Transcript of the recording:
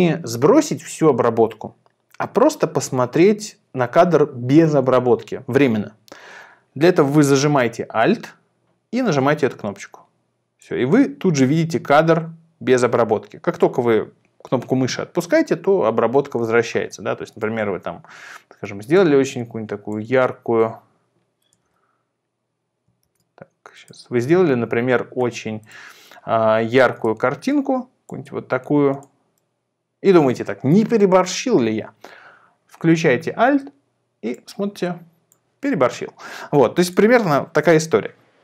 Не сбросить всю обработку, а просто посмотреть на кадр без обработки временно. Для этого вы зажимаете Alt и нажимаете эту кнопочку. Все, и вы тут же видите кадр без обработки. Как только вы кнопку мыши отпускаете, то обработка возвращается. Да? То есть, например, вы там, скажем, сделали очень какую-нибудь такую яркую... Так, сейчас. Вы сделали, например, очень яркую картинку, какую-нибудь вот такую, и думаете так, не переборщил ли я? Включаете Alt и смотрите, переборщил. Вот, то есть примерно такая история.